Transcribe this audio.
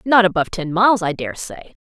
Not above 10 miles, I dare say.